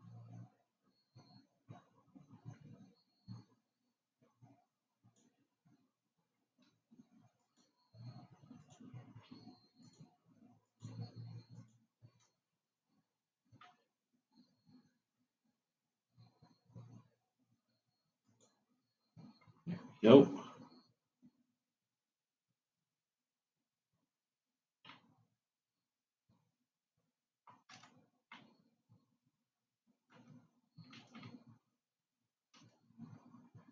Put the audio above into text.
Go.